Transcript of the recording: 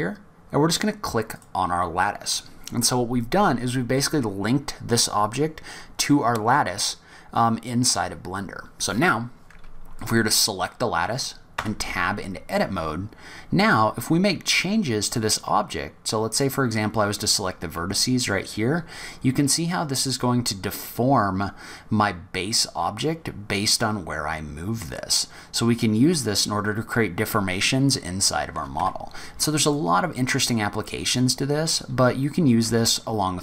here, and we're just going to click on our lattice. And so what we've done is we've basically linked this object to our lattice inside of Blender. So now, if we were to select the lattice and tab into edit mode, now if we make changes to this object, so let's say for example I was to select the vertices right here, you can see how this is going to deform my base object based on where I move this. So we can use this in order to create deformations inside of our model. So there's a lot of interesting applications to this, but you can use this along with